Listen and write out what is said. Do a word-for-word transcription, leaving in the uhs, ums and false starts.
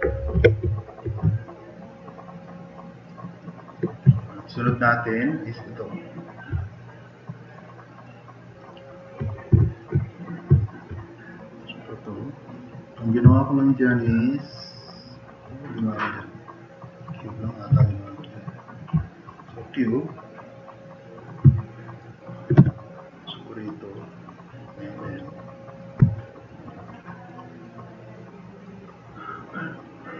Sunod natin is ito. Ito. Ang ginawa ko lang dyan is ginawa ko dyan. Cube lang ata ginawa ko dyan. So, cube. So, rito. Ayan, ayan.